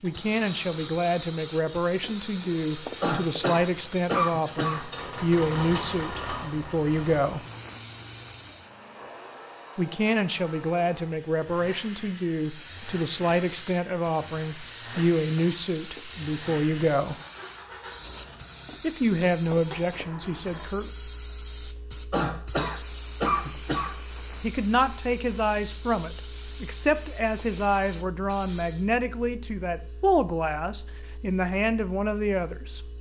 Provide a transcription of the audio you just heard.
We can and shall be glad to make reparation to you to the slight extent of offering you a new suit before you go. We can and shall be glad to make reparation to you to the slight extent of offering you a new suit before you go. If you have no objections, he said curtly. He could not take his eyes from it, except as his eyes were drawn magnetically to that full glass in the hand of one of the others.